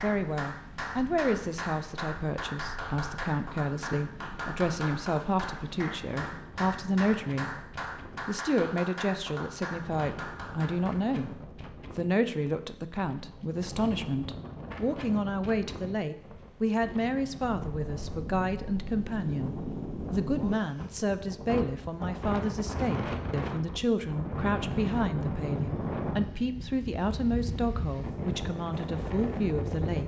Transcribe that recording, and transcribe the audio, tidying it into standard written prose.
"Very well. And where is this house that I purchase?" asked the count carelessly, addressing himself half to Bertuccio, half to the notary. The steward made a gesture that signified, "I do not know." The notary looked at the count with astonishment. Walking on our way to the lake, we had Mary's father with us for guide and companion. The good man served as bailiff on my father's estate, and the children crouched behind the paling and peeped through the outermost dog hole, which commanded a full view of the lake.